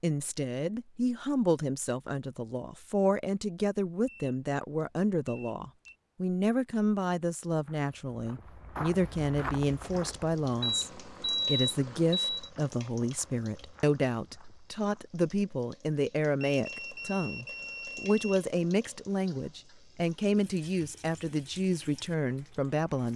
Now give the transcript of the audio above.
Instead, he humbled himself under the law, for and together with them that were under the law. We never come by this love naturally, neither can it be enforced by laws. It is the gift of the Holy Spirit, no doubt, taught the people in the Aramaic tongue, which was a mixed language, and came into use after the Jews returned from Babylon.